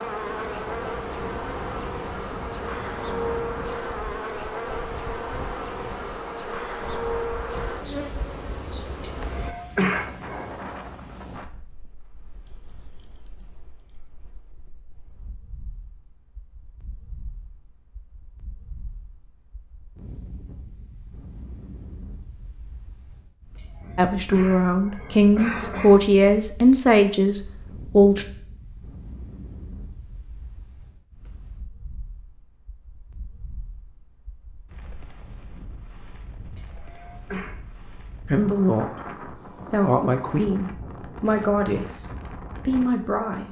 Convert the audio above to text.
Lavished all around, kings, courtiers, and sages, all tremble not, thou art my queen, my goddess, be my bride.